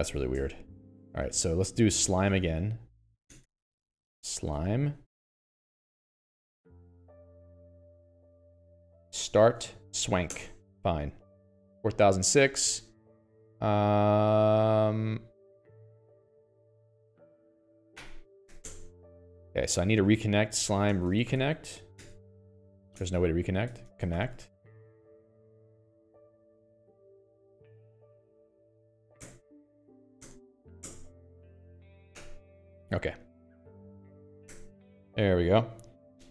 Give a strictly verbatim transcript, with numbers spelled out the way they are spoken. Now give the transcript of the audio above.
That's really weird. All right, so let's do slime again. Slime. Start swank. Fine. four thousand six. Um. Okay, so I need to reconnect. Slime reconnect. There's no way to reconnect. Connect. Okay. There we go.